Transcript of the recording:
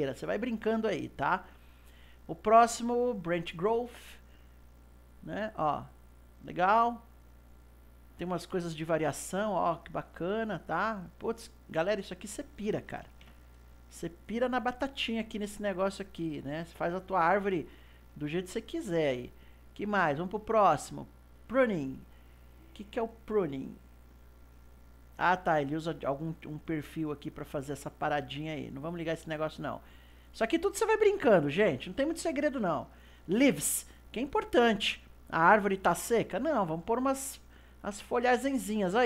Você vai brincando aí, tá? O próximo, Brent Growth, né? Ó, legal. Tem umas coisas de variação, ó, que bacana, tá? Putz, galera, isso aqui você pira, cara. Você pira na batatinha aqui nesse negócio aqui, né? Você faz a tua árvore do jeito que você quiser aí. Que mais? Vamos pro próximo. Pruning. O que é o pruning? Ah, tá. Ele usa um perfil aqui pra fazer essa paradinha aí. Não vamos ligar esse negócio, não. Isso aqui tudo você vai brincando, gente. Não tem muito segredo, não. Leaves, que é importante. A árvore tá seca? Não, vamos pôr umas folhagenzinhas aí.